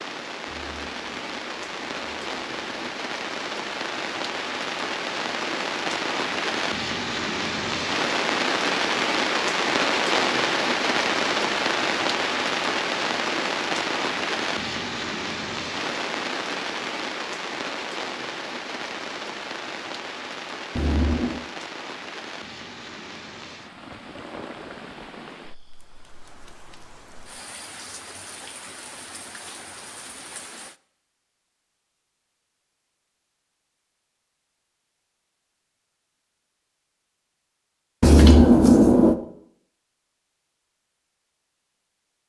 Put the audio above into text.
(no speech)